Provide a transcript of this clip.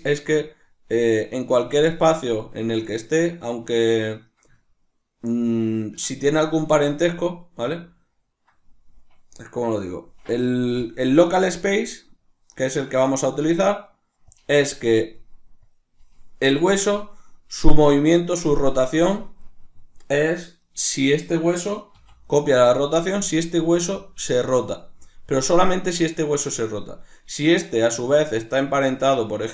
es que en cualquier espacio en el que esté, aunque si tiene algún parentesco, ¿vale? Es como lo digo. El local space, que es el que vamos a utilizar, es que el hueso, su movimiento, su rotación, es si este hueso copia la rotación, si este hueso se rota. Pero solamente si este hueso se rota. Si este a su vez está emparentado, por ejemplo,